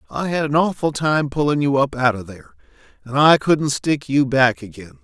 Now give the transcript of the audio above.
I had an awful time pulling you up out of there, and I couldn't stick you back again.